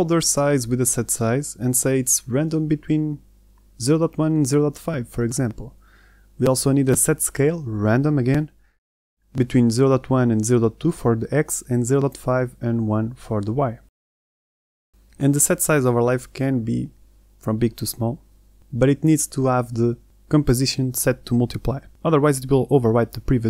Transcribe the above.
folder size with a set size and say it's random between 0.1 and 0.5, for example. We also need a set scale, random again, between 0.1 and 0.2 for the X and 0.5 and 1 for the Y. And the set size of our life can be from big to small, but it needs to have the composition set to multiply, otherwise it will overwrite the previous